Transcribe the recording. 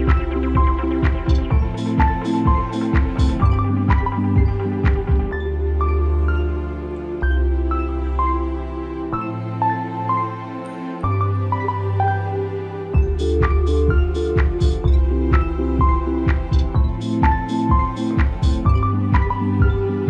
(no speech)